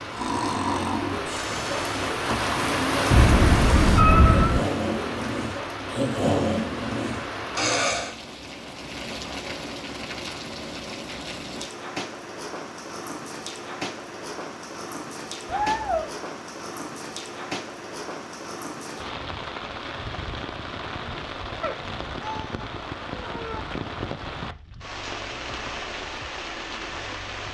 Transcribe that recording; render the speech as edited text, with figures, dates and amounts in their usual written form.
(no speech)